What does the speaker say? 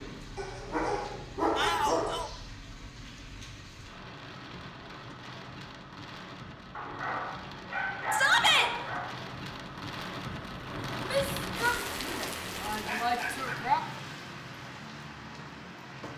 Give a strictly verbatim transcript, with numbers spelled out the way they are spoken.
(no speech)